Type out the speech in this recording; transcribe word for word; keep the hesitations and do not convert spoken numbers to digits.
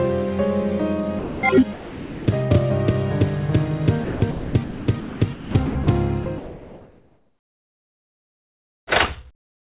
(no speech)